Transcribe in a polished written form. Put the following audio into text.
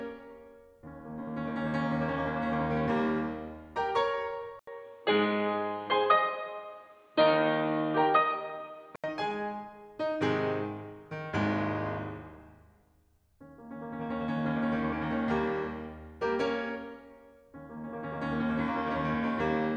(no speech)